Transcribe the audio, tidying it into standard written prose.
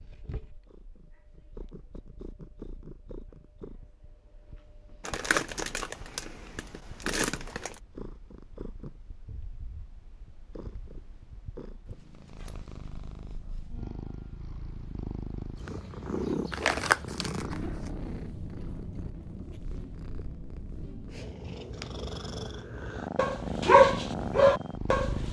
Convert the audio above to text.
(no speech)